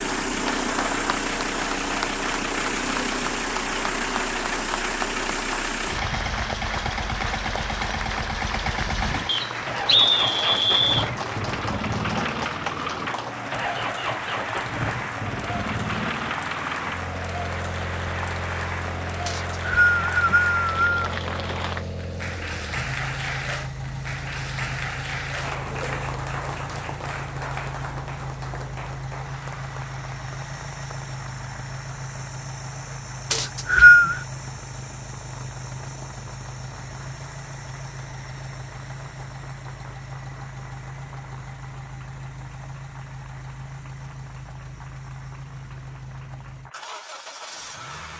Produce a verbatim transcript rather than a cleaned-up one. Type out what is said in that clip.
(no speech)